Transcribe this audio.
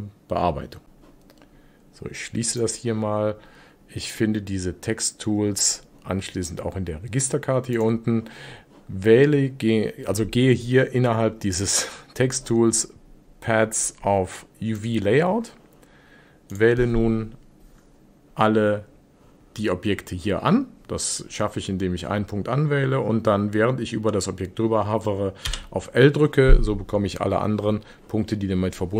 Bearbeitung. So, ich schließe das hier mal. Ich finde diese Text-Tools anschließend auch in der Registerkarte hier unten. Gehe hier innerhalb dieses Text-Tools Paths auf UV Layout. Wähle nun alle die Objekte hier an. Das schaffe ich, indem ich einen Punkt anwähle und dann, während ich über das Objekt drüber hovere, auf L drücke. So bekomme ich alle anderen Punkte, die damit verbunden sind.